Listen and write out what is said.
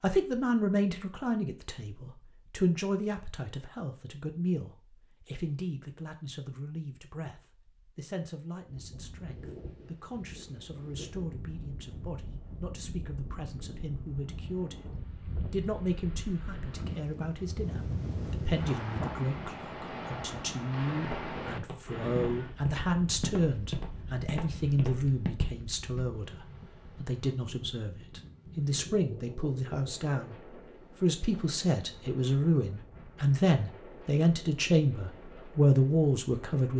I think the man remained reclining at the table to enjoy the appetite of health at a good meal, if indeed the gladness of the relieved breath, the sense of lightness and strength, the consciousness of a restored obedience of body, not to speak of the presence of him who had cured him, did not make him too happy to care about his dinner. The pendulum of the great clock went to and fro, and the hands turned, and everything in the room became still older, and they did not observe it. In the spring they pulled the house down, for as people said, it was a ruin, and then they entered a chamber where the walls were covered with